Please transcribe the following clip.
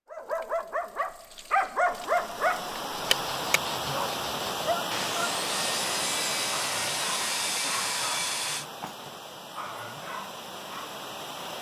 (no speech)